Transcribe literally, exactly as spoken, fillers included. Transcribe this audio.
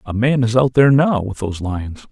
A man is out there now with those lions.